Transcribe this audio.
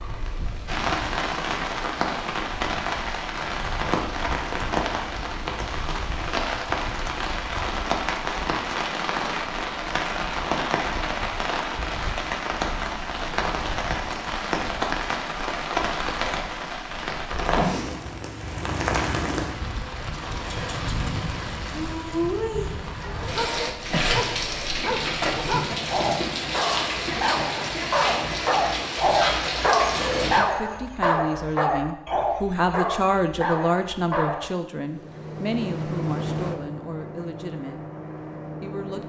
50 families are living who have the charge of a large number of children, many of whom are stolen or illegitimate. We were looking